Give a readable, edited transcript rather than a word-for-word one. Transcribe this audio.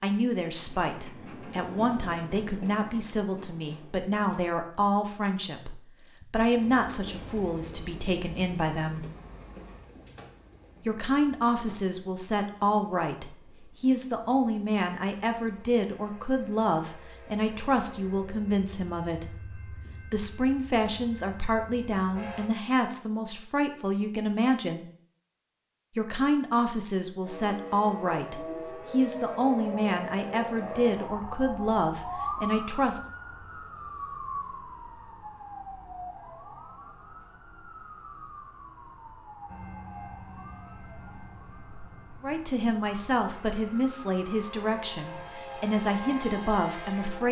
I knew their spite. At one time they could not be civil to me, but now they are all friendship. But I am not such a fool as to be taken in by them. Your kind offices will set all right. He is the only man I ever did or could love, and I trust you will convince him of it. The spring fashions are partly down, and the hats the most frightful you can imagine. Your kind offices will set all right. He is the only man I ever did or could love, and I trust. Write to him myself, but have mislaid his direction, and as I hinted above, am afraid